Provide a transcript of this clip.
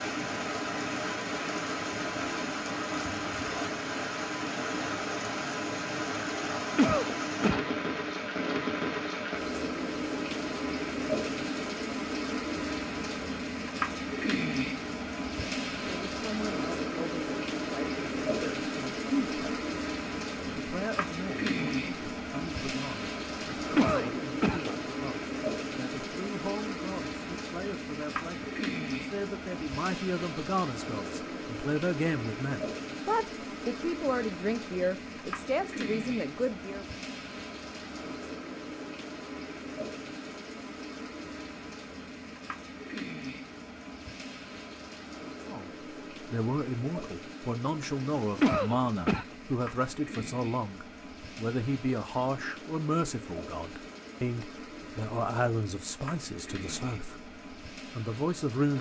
Mightier than Pagana's gods, and play their game with men. But if people already drink beer, it stands to reason that good beer... They were immortal, for none shall know of Mana, who hath rested for so long, whether he be a harsh or merciful god. There are islands of spices to the south, and the voice of runes